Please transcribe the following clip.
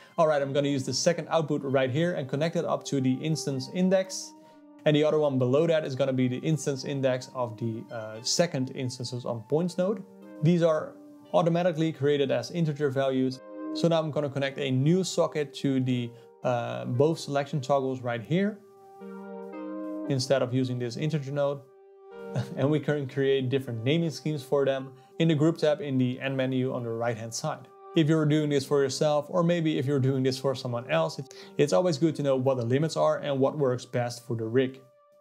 All right, I'm going to use the second output right here and connect it up to the instance index. And the other one below that is going to be the instance index of the second instances on points node. These are automatically created as integer values. So now I'm going to connect a new socket to the both selection toggles right here, instead of using this integer node. And we can create different naming schemes for them in the group tab in the end menu on the right hand side. If you're doing this for yourself, or maybe if you're doing this for someone else, it's always good to know what the limits are and what works best for the rig.